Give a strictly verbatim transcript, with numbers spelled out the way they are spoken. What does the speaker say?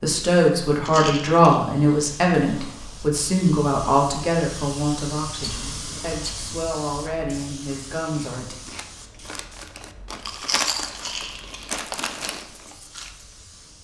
The stoves would hardly draw, and it was evident would soon go out altogether for want of oxygen. Heads swell already, and his gums are